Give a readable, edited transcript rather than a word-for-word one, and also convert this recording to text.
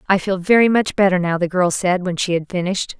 I feel very much better now, the girl said when she had finished.